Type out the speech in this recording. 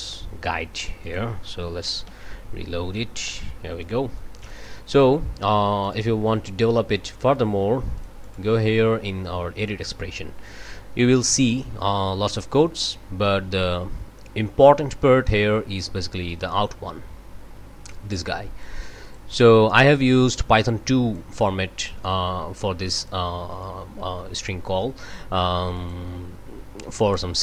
guide here. So let's reload it. Here we go. So if you want to develop it furthermore, go here in our edit expression. You will see lots of codes, but the important part here is basically the out one, this guy. So I have used Python 2 format for this string call for some